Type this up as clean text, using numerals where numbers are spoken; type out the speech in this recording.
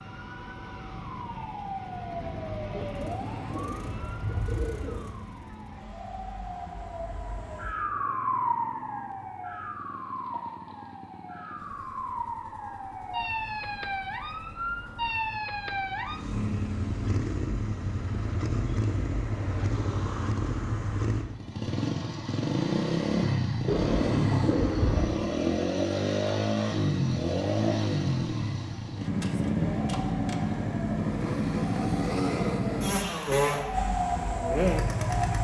(no speech)